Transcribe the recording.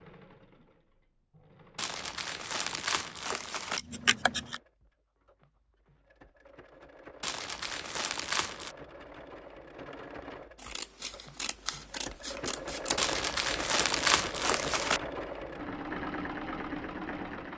(no speech)